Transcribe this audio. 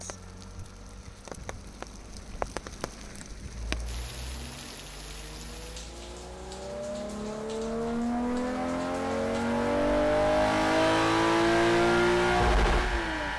(no speech)